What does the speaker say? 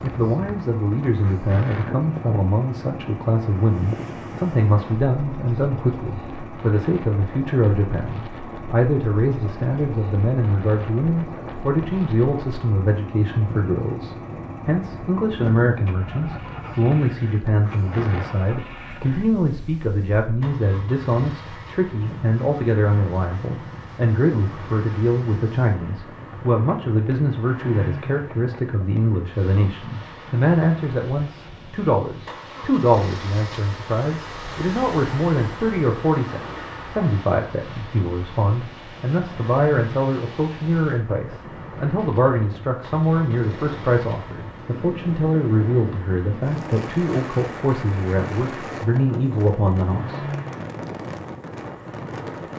If the wives of the leaders in Japan are to come from among such a class of women, something must be done, and done quickly, for the sake of the future of Japan, either to raise the standards of the men in regard to women, or to change the old system of education for girls. Hence, English and American merchants, who only see Japan from the business side, continually speak of the Japanese as dishonest, tricky, and altogether unreliable, and greatly prefer to deal with the Chinese, who have much of the business virtue that is characteristic of the English as a nation. The man answers at once, $2. $2, you answer in surprise. It is not worth more than 30 or 40 cents. 75 then, he will respond, and thus the buyer and seller approach nearer in price, until the bargain is struck somewhere near the first price offered. The fortune teller reveals to her the fact that 2 occult forces were at work, bringing evil upon the house.